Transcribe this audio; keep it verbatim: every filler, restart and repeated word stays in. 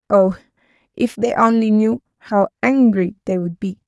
Oh, if they only knew how angry they would be.